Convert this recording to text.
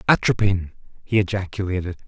"Atropine," he ejaculated.